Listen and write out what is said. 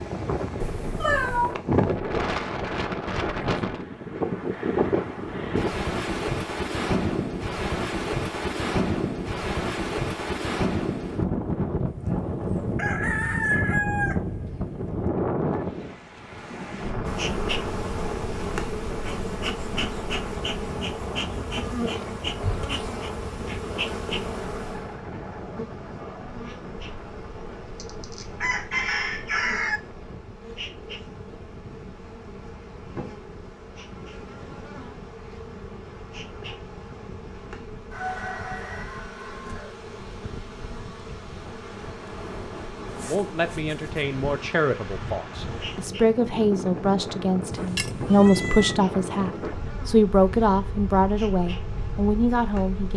Won't let me entertain more charitable thoughts. A sprig of hazel brushed against him and almost pushed off his hat, so he broke it off and brought it away, and when he got home he gave